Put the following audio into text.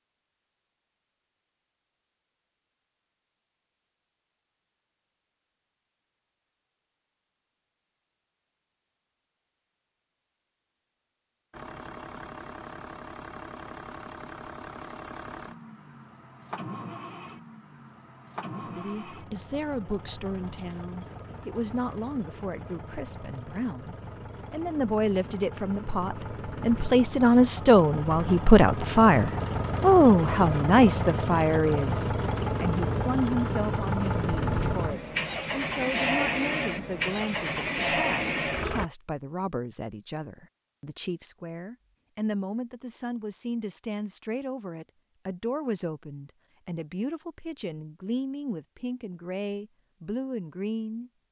Is there a bookstore in town? It was not long before it grew crisp and brown. And then the boy lifted it from the pot and placed it on a stone while he put out the fire. Oh, how nice the fire is! And he flung himself on his knees before it, and so did not notice the glances of surprise cast by the robbers at each other. The chief square, and the moment that the sun was seen to stand straight over it, a door was opened, and a beautiful pigeon, gleaming with pink and gray, blue and green,